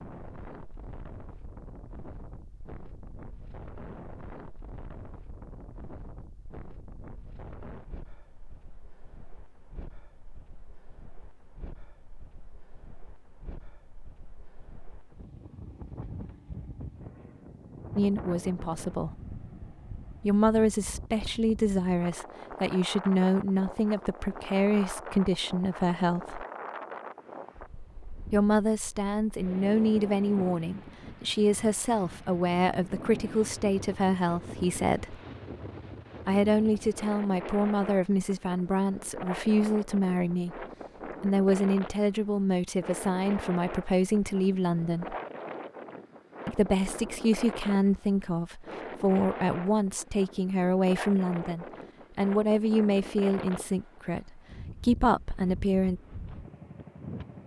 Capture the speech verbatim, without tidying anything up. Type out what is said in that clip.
Was impossible. Your mother is especially desirous that you should know nothing of the precarious condition of her health. Your mother stands in no need of any warning. She is herself aware of the critical state of her health, he said. I had only to tell my poor mother of Missus Van Brandt's refusal to marry me, and there was an intelligible motive assigned for my proposing to leave London. The best excuse you can think of for at once taking her away from London, and whatever you may feel in secret, keep up an appearance